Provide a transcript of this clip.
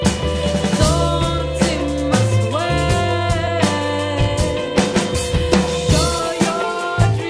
(no speech)